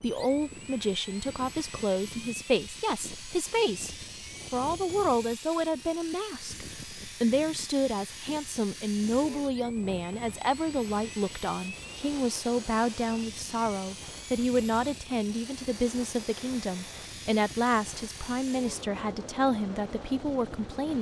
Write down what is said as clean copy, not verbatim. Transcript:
The old magician took off his clothes and his face, yes, his face, for all the world as though it had been a mask. And there stood as handsome and noble a young man as ever the light looked on. The king was so bowed down with sorrow that he would not attend even to the business of the kingdom, and at last his prime minister had to tell him that the people were complaining